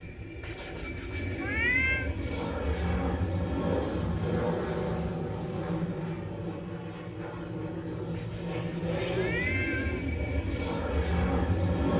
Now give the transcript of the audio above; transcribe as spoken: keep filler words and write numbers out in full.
(no speech)